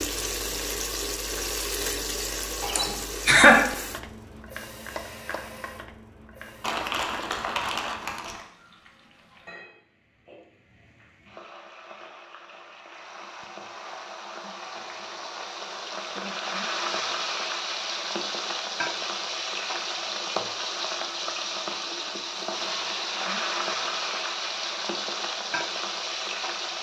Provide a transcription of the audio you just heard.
(no speech)